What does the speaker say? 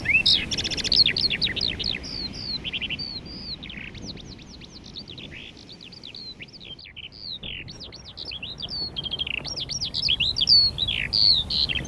(no speech)